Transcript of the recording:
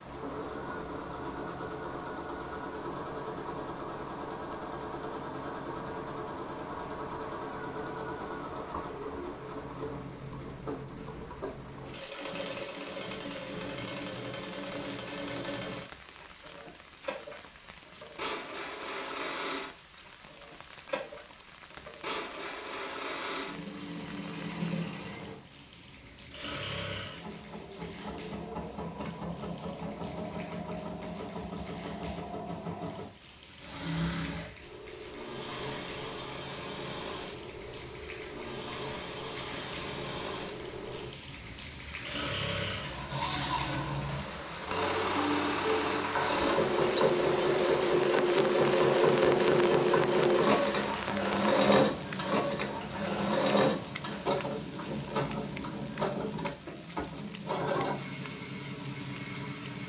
(no speech)